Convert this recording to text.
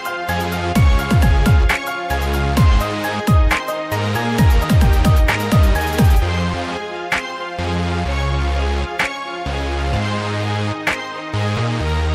(no speech)